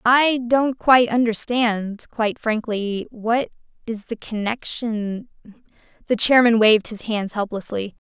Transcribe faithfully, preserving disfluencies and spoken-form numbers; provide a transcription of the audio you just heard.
I don't quite understand, quite frankly, what is the connection? The chairman waved his hands helplessly.